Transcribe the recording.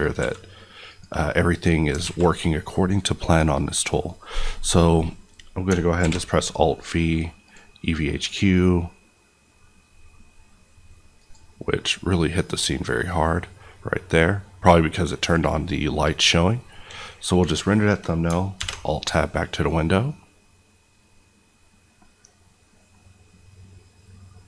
that everything is working according to plan on this tool. So I'm going to go ahead and just press Alt-V, EVHQ, which really hit the scene very hard right there, probably because it turned on the light showing. So we'll just render that thumbnail, Alt-Tab back to the window.